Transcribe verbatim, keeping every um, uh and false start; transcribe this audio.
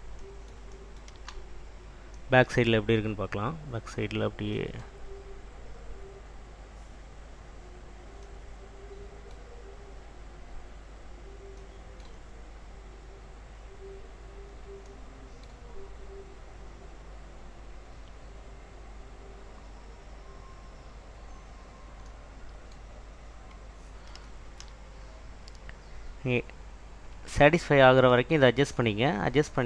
Back சைடில் எப்படி இருக்குன்னு பார்க்கலாம். பேக் சைடில் அப்படியே சாட்டிஸ்ஃபை ஆகிற வரைக்கும் இதை அட்ஜஸ்ட் பண்ணிங்க. அட்ஜஸ்ட் பண்ணி